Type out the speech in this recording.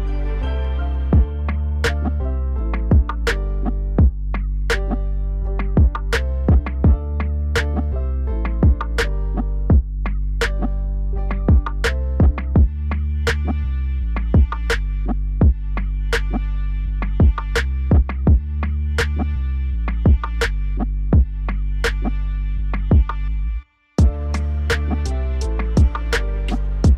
(no speech)